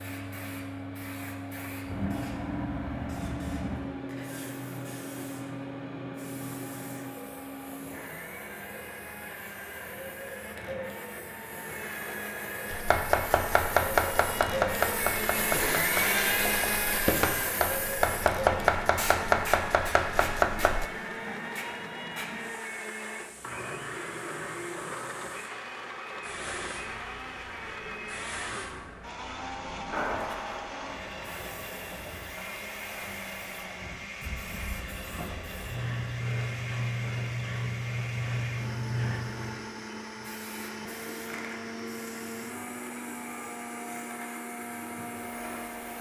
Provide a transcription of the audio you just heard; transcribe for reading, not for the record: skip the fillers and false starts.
(no speech)